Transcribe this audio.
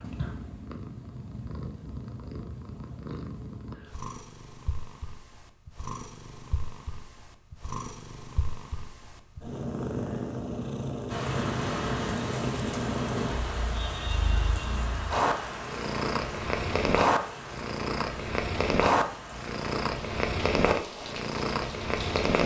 (no speech)